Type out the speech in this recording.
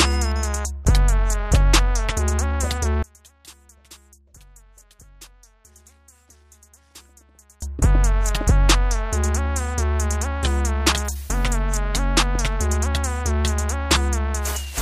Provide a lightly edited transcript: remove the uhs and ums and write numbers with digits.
(no speech)